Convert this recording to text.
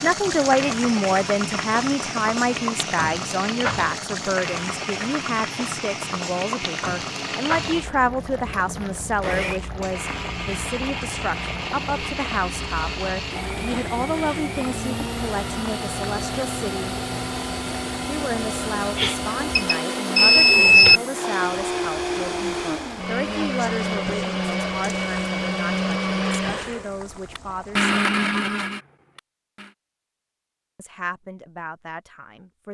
Nothing delighted you more than to have me tie my goose bags on your backs or burdens, give you hats and sticks and rolls of paper, and let you travel to the house from the cellar, which was the city of destruction, up to the housetop, where you had all the lovely things you could collect to make a celestial city. We were in the Slough of Despond tonight, and Mother came and pulled us out as help to open the book. Very few letters were written in those hard times that were not touching, especially those which Father said happened about that time. For